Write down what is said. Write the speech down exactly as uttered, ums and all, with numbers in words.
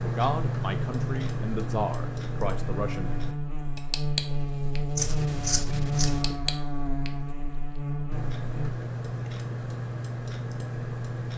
God, my country, and the Tsar, cries the Russian.